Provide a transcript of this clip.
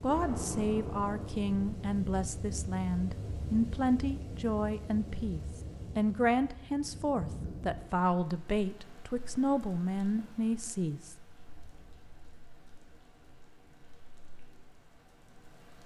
God save our King, and bless this land in plenty, joy, and peace, and grant henceforth that foul debate 'twixt noble men may cease.